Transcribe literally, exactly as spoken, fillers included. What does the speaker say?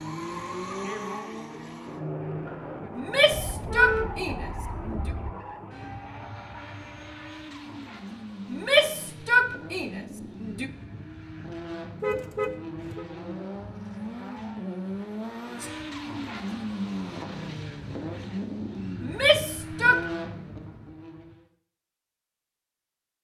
Mister Penis. Mister Penis. Mister